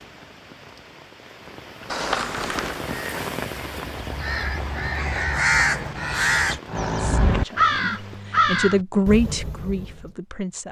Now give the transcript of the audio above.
Much to the great grief of the princess.